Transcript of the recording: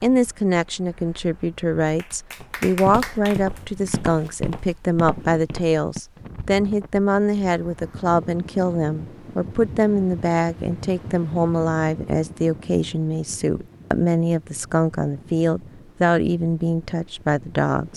In this connection, a contributor writes, "We walk right up to the skunks and pick them up by the tails, then hit them on the head with a club and kill them, or put them in the bag and take them home alive as the occasion may suit." Many of the skunk on the field without even being touched by the dogs.